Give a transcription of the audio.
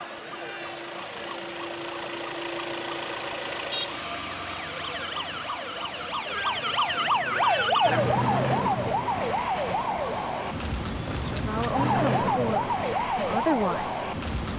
Our uncle or otherwise.